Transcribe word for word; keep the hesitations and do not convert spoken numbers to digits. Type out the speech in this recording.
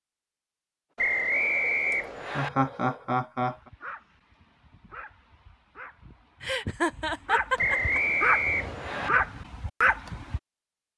Ha ha ha ha ha.